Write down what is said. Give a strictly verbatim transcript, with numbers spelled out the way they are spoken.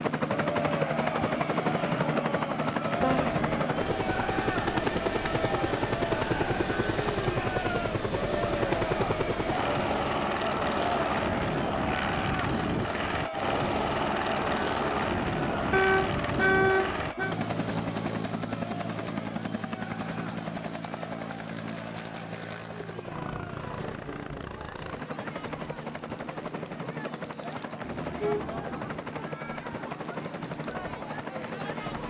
(no speech)